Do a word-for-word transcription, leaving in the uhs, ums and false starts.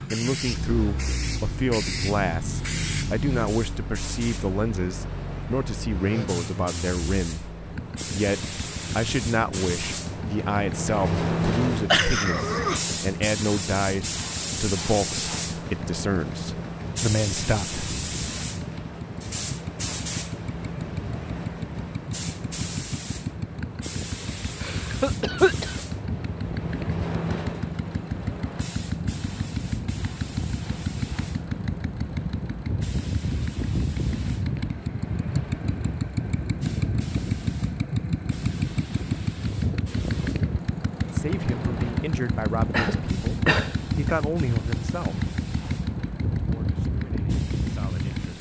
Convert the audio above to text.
and looking through a field of glass. I do not wish to perceive the lenses, nor to see rainbows about their rim. Yet, I should not wish the eye itself to lose its pigments and add no dyes to the bulks it discerns. The man stopped. Save him from being injured by Robin Hood's people. He thought only of himself. More discriminating, solid interest